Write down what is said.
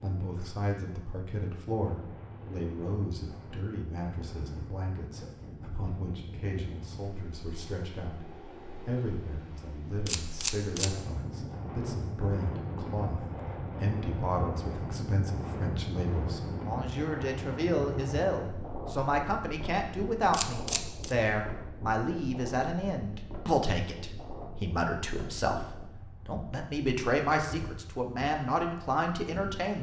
On both sides of the parquetted floor lay rows of dirty mattresses and blankets, upon which occasional soldiers were stretched out. Everywhere was a litter of cigarette butts, bits of bread, cloth, empty bottles with expensive French labels. Monsieur de Treville is ill, so my company can't do without me. There, my leave is at an end. I'll take it, he muttered to himself. Don't let me betray my secrets to a man not inclined to entertain them.